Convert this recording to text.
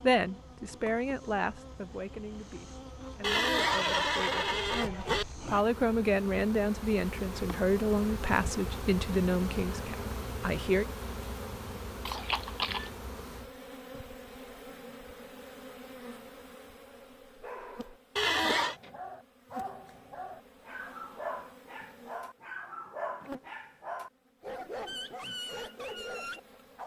Then, despairing at last of wakening the beast, and Polychrome again ran down to the entrance and hurried along the passage into the Gnome King's cabin. I hear you.